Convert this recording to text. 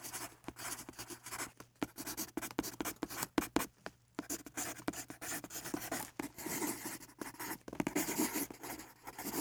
(no speech)